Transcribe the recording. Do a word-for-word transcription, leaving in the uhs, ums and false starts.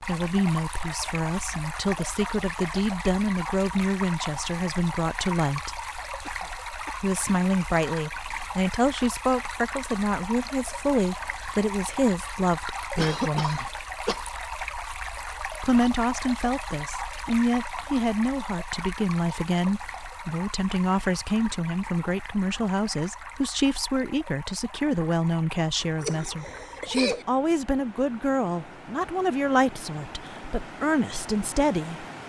There will be no peace for us until the secret of the deed done in the grove near Winchester has been brought to light." He was smiling brightly, and until she spoke, Freckles had not realized fully that it was his loved Bird Woman. Clement Austin felt this, and yet he had no heart to begin life again, though tempting offers came to him from great commercial houses, whose chiefs were eager to secure the well-known cashier of Messer. "She has always been a good girl, not one of your light sort, but earnest and steady.